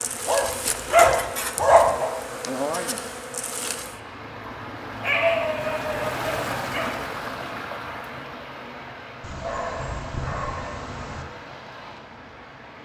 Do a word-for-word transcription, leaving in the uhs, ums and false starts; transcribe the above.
(no speech)